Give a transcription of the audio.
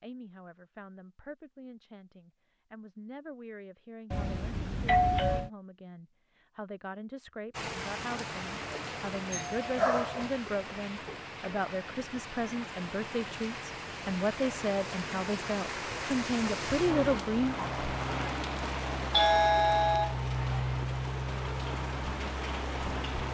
Amy, however, found them perfectly enchanting, and was never weary of hearing how they went to school and came home again, how they got into scrapes and got out of them, how they made good resolutions and broke them, about their Christmas presents and birthday treats, and what they said and how they felt, contained a pretty little green...